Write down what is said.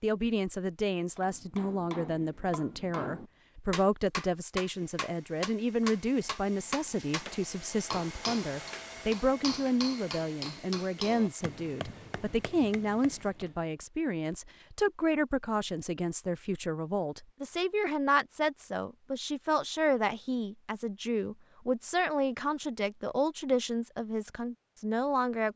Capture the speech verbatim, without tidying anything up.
The obedience of the Danes lasted no longer than the present terror, provoked at the devastations of Edred, and even reduced by necessity to subsist on plunder. They broke into a new rebellion, and were again subdued. But the king, now instructed by experience, took greater precautions against their future revolt. The Saviour had not said so, but she felt sure that he, as a Jew, would certainly contradict the old traditions of his country. No longer a